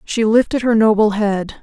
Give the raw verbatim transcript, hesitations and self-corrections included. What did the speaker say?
She lifted her noble head.